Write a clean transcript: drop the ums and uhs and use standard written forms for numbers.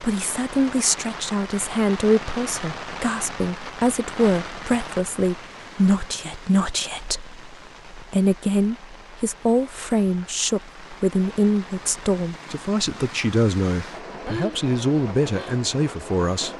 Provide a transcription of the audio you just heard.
but he suddenly stretched out his hand to repulse her, gasping, as it were, breathlessly, "Not yet, not yet!" And again his whole frame shook with an inward storm. Suffice it that she does know. Perhaps it is all the better and safer for us.